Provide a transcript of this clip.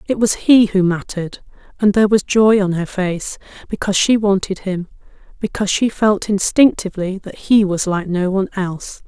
It was he who mattered, and there was joy on her face, because she wanted him, because she felt instinctively that he was like no one else.